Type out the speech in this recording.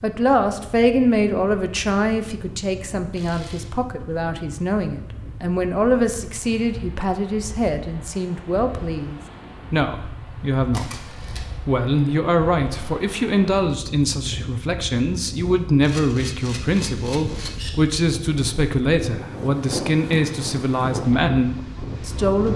At last, Fagin made Oliver try if he could take something out of his pocket without his knowing it, and when Oliver succeeded, he patted his head and seemed well pleased. No, you have not. Well, you are right, for if you indulged in such reflections, you would never risk your principle, which is to the speculator what the skin is to civilized men. Stole